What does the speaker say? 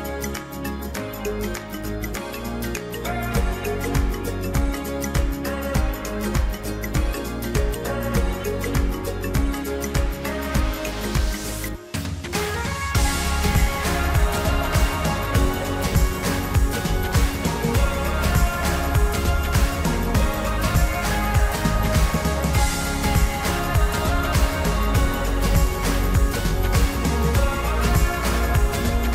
(no speech)